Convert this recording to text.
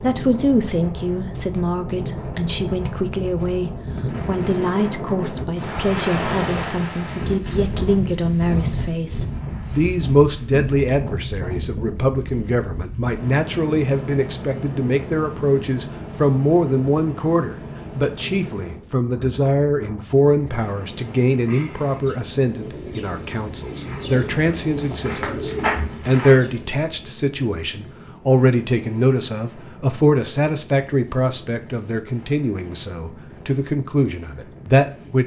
"That will do, thank you," said Margaret, and she went quickly away, while delight caused by the pleasure of having something to give yet lingered on Mary's face. These most deadly adversaries of Republican government might naturally have been expected to make their approaches from more than one quarter, but chiefly from the desire in foreign powers to gain an improper ascendant in our councils. Their transient existence and their detached situation, already taken notice of, afford a satisfactory prospect of their continuing so to the conclusion of it. That which